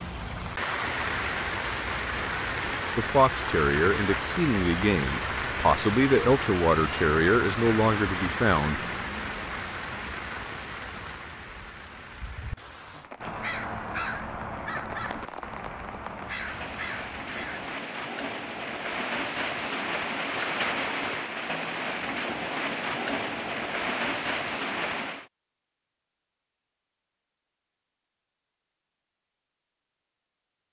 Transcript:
The Fox Terrier and exceedingly game. Possibly the Elterwater Terrier is no longer to be found.